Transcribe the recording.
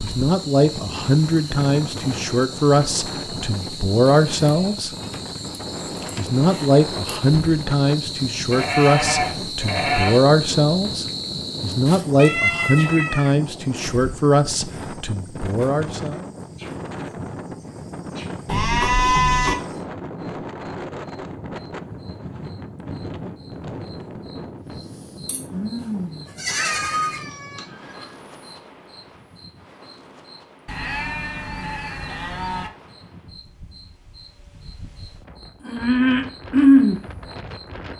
Is not life 100 times too short for us to bore ourselves? Is not life 100 times too short for us to bore ourselves? Is not life 100 times too short for us to bore ourselves?